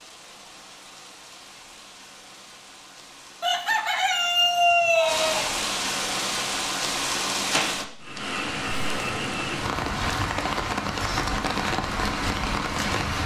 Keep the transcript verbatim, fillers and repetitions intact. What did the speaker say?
(no speech)